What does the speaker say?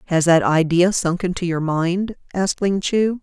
Has that idea sunk into your mind?" asked Ling Chu.